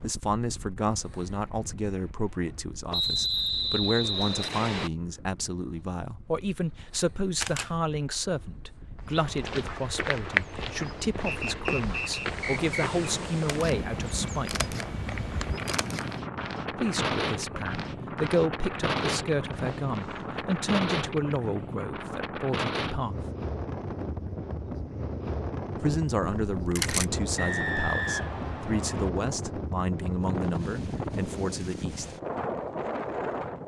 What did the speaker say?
This fondness for gossip was not altogether appropriate to his office, but where is one to find beings absolutely vile? Or even suppose the hireling servant, glutted with prosperity, should tip off his cronies, or give the whole scheme away out of spite. Pleased with this plan, the girl picked up the skirt of her garment and turned into a laurel grove that bordered the path. Prisons are under the roof on 2 sides of the palace, 3 to the west, mine being among the number, and 4 to the east.